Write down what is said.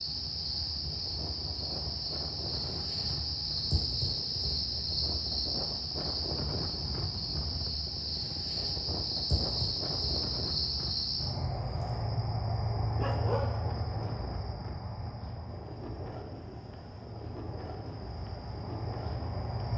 (no speech)